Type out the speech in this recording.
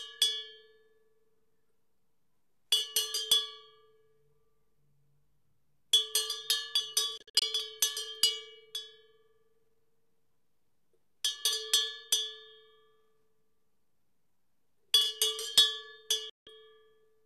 (no speech)